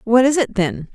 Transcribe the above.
What is it then?